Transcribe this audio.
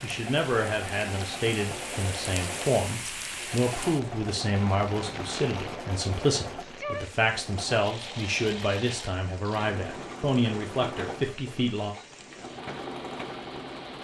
You should never have had them stated in the same form, nor proved with the same marvelous lucidity and simplicity that the facts themselves we should by this time have arrived at. Cronian reflector 50 feet long.